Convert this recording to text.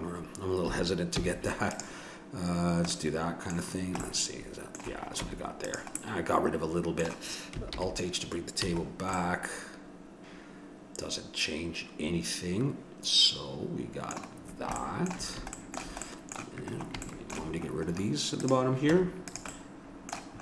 I'm a little hesitant to get that. Let's do that kind of thing. Let's see. Is that, yeah, that's what I got there. I got rid of a little bit. Alt-H to bring the table back. Doesn't change anything. So we got that. And you want me to get rid of these at the bottom here?